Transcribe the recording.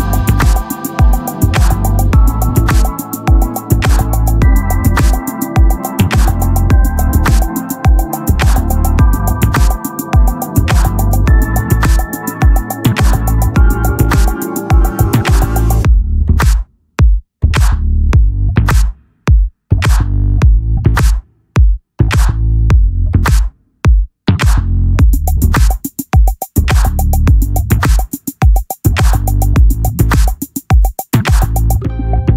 (no speech)